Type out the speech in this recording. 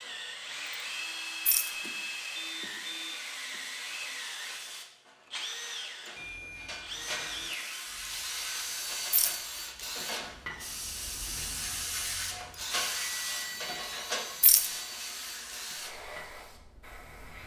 (no speech)